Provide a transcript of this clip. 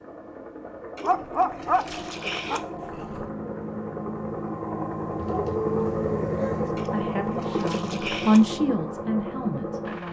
A heavy shot on shields and helmets.